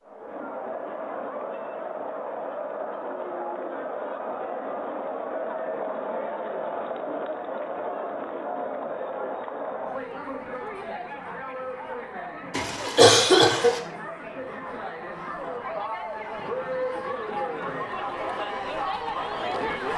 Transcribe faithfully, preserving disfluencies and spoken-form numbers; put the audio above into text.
(no speech)